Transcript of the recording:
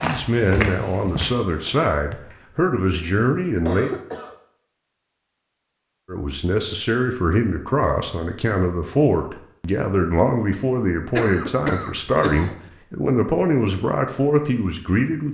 These men, now on the southern side, heard of his journey and made it was necessary for him to cross on account of the ford, gathered long before the appointed time for starting, and when the pony was brought forth he was greeted with